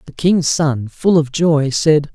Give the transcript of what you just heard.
The king's son, full of joy, said,